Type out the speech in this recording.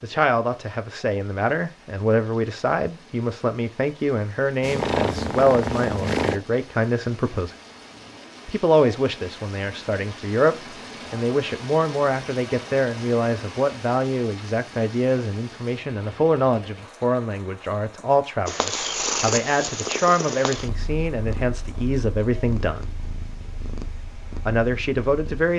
The child ought to have a say in the matter, and whatever we decide, you must let me thank you in her name as well as my own for your great kindness in proposing. People always wish this when they are starting for Europe, and they wish it more and more after they get there and realize of what value exact ideas and information and a fuller knowledge of a foreign language are to all travelers, how they add to the charm of everything seen and enhance the ease of everything done. Another she devoted to various